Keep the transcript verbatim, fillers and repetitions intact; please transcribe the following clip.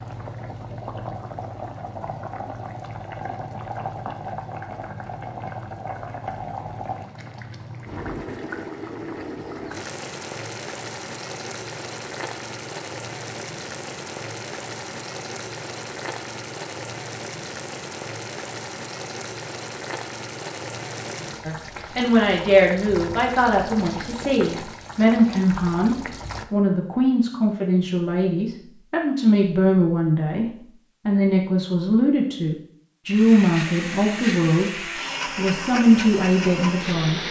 And when I dared move, I got up and went to see. Madame Campan, one of the Queen's confidential ladies, happened to meet Burma one day, and the necklace was alluded to. Jewel Market of the World was summoned to aid their enterprise.